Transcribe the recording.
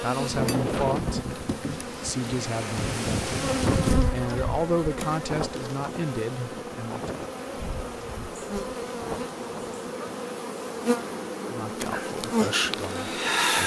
Battles have been fought, sieges have been conducted, and although the contest is not ended,